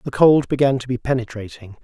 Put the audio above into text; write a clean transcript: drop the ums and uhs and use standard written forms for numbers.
The cold began to be penetrating,